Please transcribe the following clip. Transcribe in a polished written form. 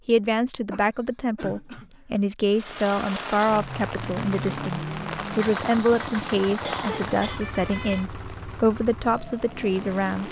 he advanced to the back of the temple, and his gaze fell on the far-off capital in the distance, which was enveloped in haze as the dusk was setting in over the tops of the trees around.